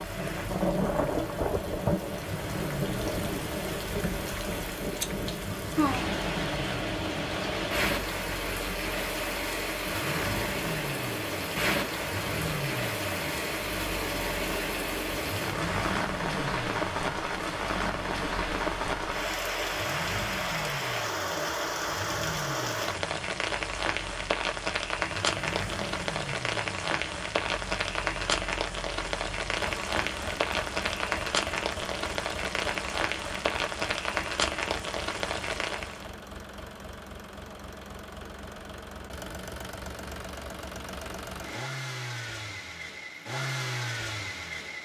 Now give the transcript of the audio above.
(no speech)